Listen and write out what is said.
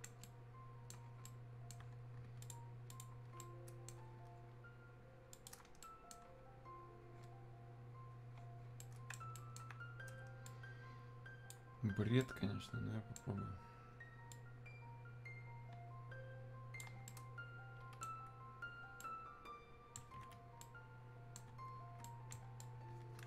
Бред, конечно, но я попробую.